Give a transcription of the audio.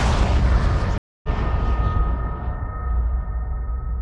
(no speech)